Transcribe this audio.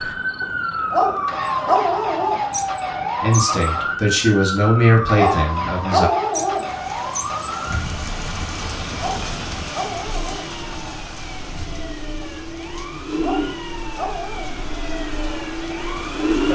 instinct that she was no mere plaything of his own.